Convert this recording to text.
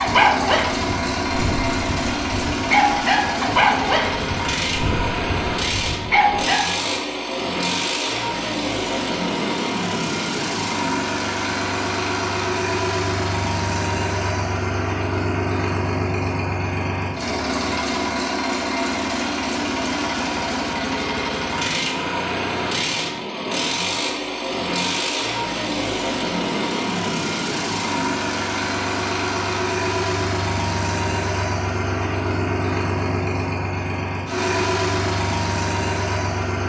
(no speech)